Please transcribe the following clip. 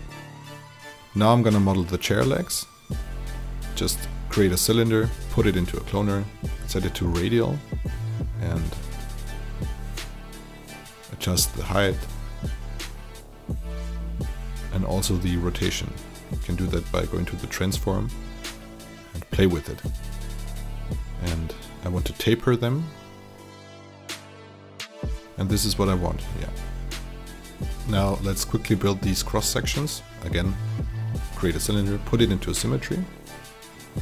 Now I'm gonna model the chair legs. Just create a cylinder, put it into a cloner, set it to radial, and adjust the height and also the rotation. You can do that by going to the transform and play with it. And I want to taper them. And this is what I want, yeah. Now let's quickly build these cross sections. Again, create a cylinder, put it into a symmetry.